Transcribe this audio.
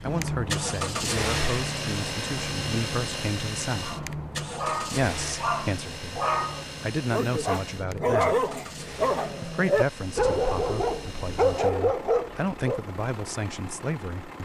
I once heard you say that you were opposed to the institution when you first came to the South. Yes, answered he. I did not know so much about it then. With great deference to the Papa, replied Georgiana, I don't think that the Bible sanctions slavery.